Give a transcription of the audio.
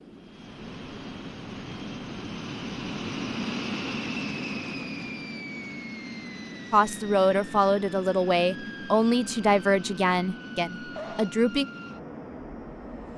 Cross the road or followed it a little way, only to diverge again. A drooping